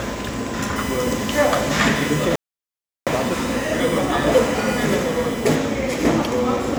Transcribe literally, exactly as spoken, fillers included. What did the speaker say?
(no speech)